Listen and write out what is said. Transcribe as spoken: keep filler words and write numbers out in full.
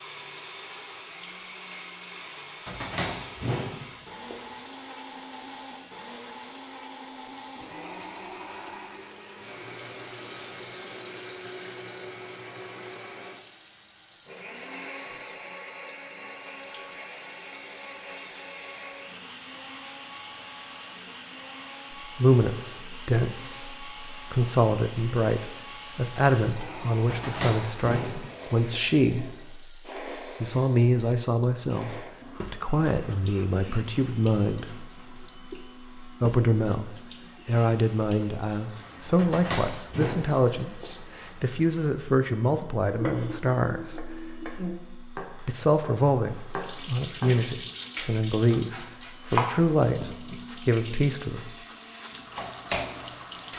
Luminous, dense, consolidate and bright, as adamant on which the sun is striking, whence she, who saw me as I saw myself, to quiet in me my perturbed mind, opened her mouth, ere I did mine to ask. So likewise this intelligence diffuses its virtue multiplied among the stars, itself revolving on its unity, and in belief, for the true light giveth peace to them.